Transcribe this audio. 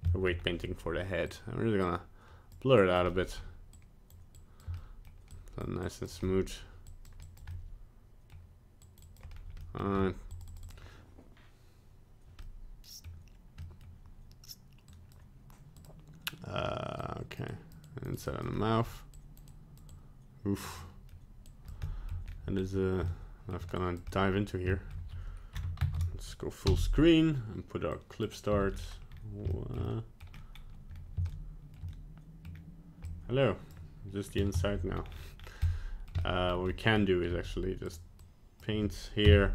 weight painting for the head. I'm really gonna blur it out a bit. So nice and smooth. Alright. Okay. Inside of the mouth. Oof. And there's I'm gonna dive into here. Let's go full screen and put our clip start. Hello. Just the inside now. What we can do is actually just paint here.